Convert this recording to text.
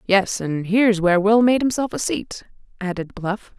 Yes, and here's where Will made himself a seat, added Bluff.